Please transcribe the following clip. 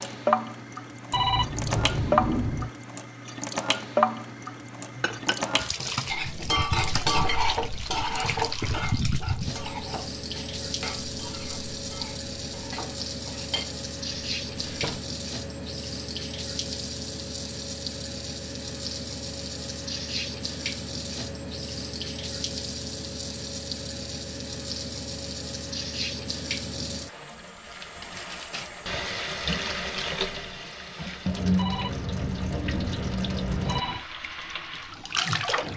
(no speech)